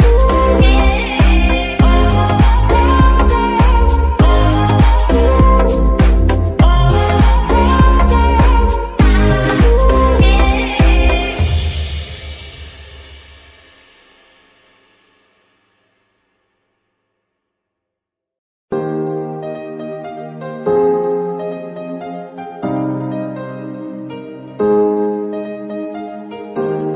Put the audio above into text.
(no speech)